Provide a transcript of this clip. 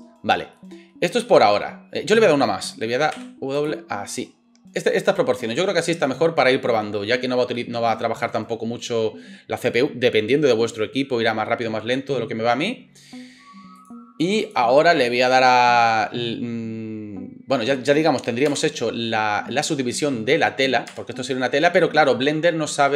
Vale, esto es por ahora. Yo le voy a dar una más. Le voy a dar W así. Estas proporciones. Yo creo que así está mejor para ir probando, ya que no va a trabajar tampoco mucho la CPU. Dependiendo de vuestro equipo, irá más rápido o más lento de lo que me va a mí. Y ahora le voy a dar a... Bueno, ya digamos, tendríamos hecho la subdivisión de la tela, porque esto sería una tela, pero claro, Blender no sabe